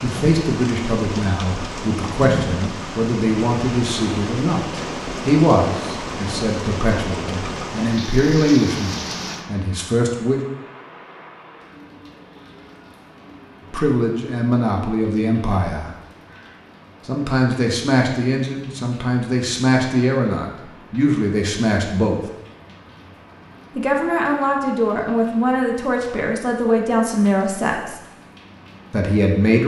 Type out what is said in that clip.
You face the British public now with the question whether they wanted this secret or not. He was, he said perpetually, an imperial Englishman, and his first privilege and monopoly of the empire. Sometimes they smashed the engine, sometimes they smashed the aeronaut. Usually they smashed both. The governor unlocked a door and with one of the torchbearers led the way down some narrow steps. That he had made